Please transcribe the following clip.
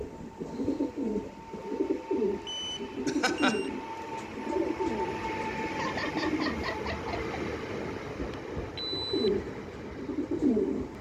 (no speech)